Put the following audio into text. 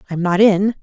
I'm not in.